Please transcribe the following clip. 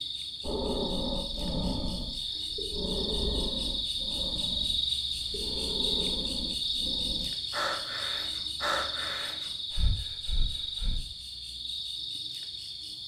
(no speech)